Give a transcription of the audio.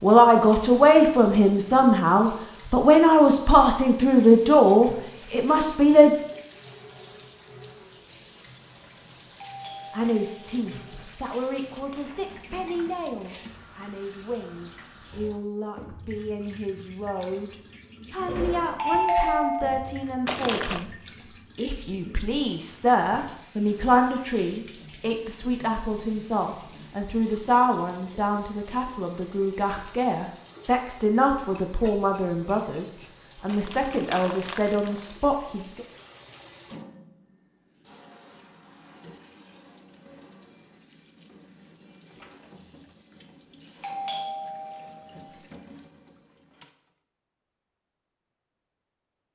Well, I got away from him somehow, but when I was passing through the door, it must be and his teeth that were equal to 6 penny nails, and his wings, all luck be in his road. Turn me out £1.13 4. If you please, sir. Then he climbed a tree, ate the sweet apples himself, and threw the sour ones down to the cattle of the Gruagach Gaire. Vexed enough were the poor mother and brothers, and the second eldest said on the spot